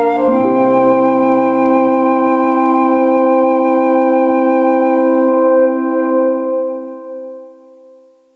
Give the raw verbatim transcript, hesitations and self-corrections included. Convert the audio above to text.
(no speech)